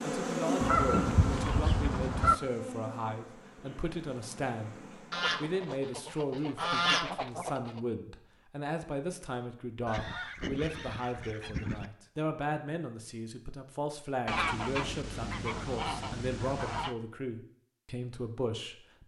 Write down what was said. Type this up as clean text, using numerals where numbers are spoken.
It took a large rope which had not been meant to serve for a hive and put it on a stand. We then made a straw roof to keep it from the sun and wind, and as by this time it grew dark, we left the hive there for the night. There are bad men on the seas who put up false flags to lure ships out of their course and then rob and kill the crew. Came to a bush,